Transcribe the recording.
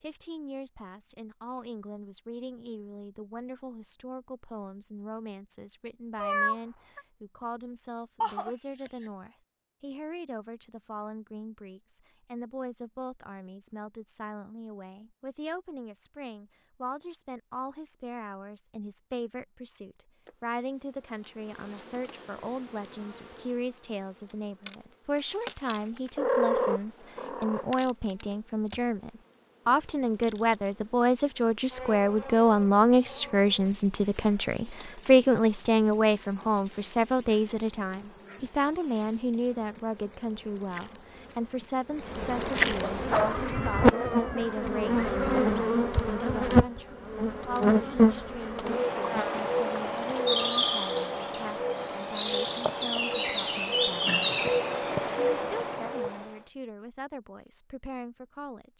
15 years passed, and all England was reading eagerly the wonderful historical poems and romances written by a man who called himself the Wizard of the North. He hurried over to the fallen green breeks, and the boys of both armies melted silently away. With the opening of spring, Walter spent all his spare hours in his favorite pursuit, riding through the country on a search for old legends or curious tales of the neighborhood. For a short time he took lessons in oil painting from a German. Often in good weather the boys of George's Square would go on long excursions into the country, frequently staying away from home for several days at a time. He found a man who knew that rugged country well, and for 7 successive years Walter's father made a regular sojourn into that country, following each stream to its source and studying every ruined tower or castle and foundation stone or topmost battery. He was still studying under a tutor with other boys, preparing for college.